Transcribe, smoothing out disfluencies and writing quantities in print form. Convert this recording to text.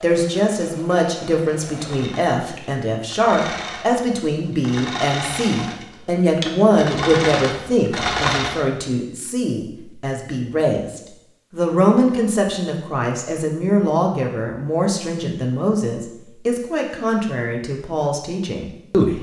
There's just as much difference between F and F sharp as between B and C, and yet one would never think of referring to C as B raised. The Roman conception of Christ as a mere lawgiver more stringent than Moses is quite contrary to Paul's teaching.